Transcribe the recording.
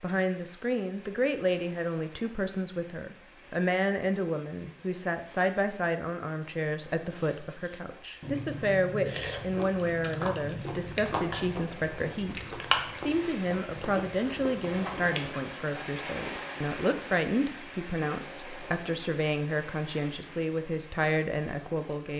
Behind the screen the great lady had only two persons with her, a man and a woman, who sat side by side on armchairs at the foot of her couch. This affair which, in one way or another, disgusted Chief Inspector Heat, seemed to him a providentially given starting point for a crusade. "Do not look frightened," he pronounced, after surveying her conscientiously with his tired and equable gaze.